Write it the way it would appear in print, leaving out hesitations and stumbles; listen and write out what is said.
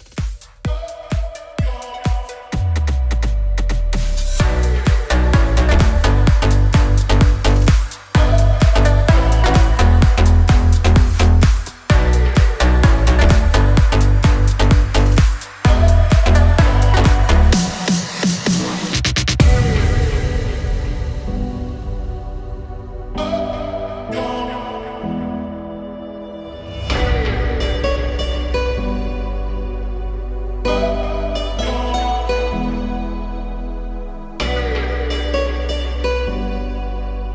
(no speech)